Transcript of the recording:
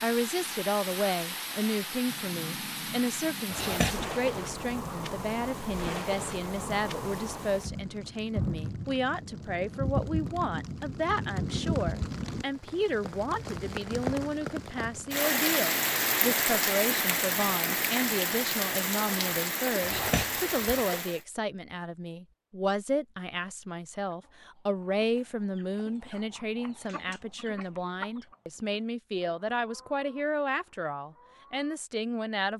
I resisted all the way, a new thing for me, and a circumstance which greatly strengthened the bad opinion Bessie and Miss Abbott were disposed to entertain of me. We ought to pray for what we want, of that I'm sure, and Peter wanted to be the only one who could pass the ordeal. This preparation for Vaughn, and the additional ignominy it inferred, took a little of the excitement out of me. Was it, I asked myself, a ray from the moon penetrating some aperture in the blind? This made me feel that I was quite a hero after all, and the sting went out of